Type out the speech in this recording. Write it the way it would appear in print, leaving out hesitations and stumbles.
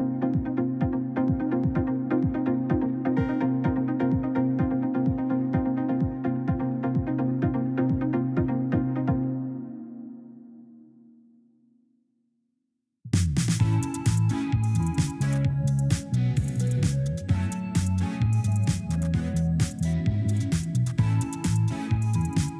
(no speech)